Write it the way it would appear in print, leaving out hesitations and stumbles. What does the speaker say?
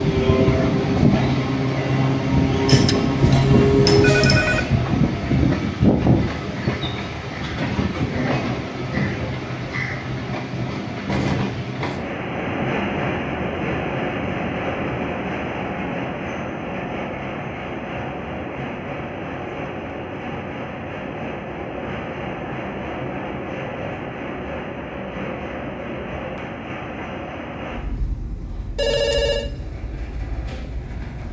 (no speech)